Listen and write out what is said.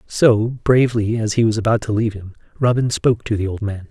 So, bravely as he was about to leave him, Robin spoke to the old man.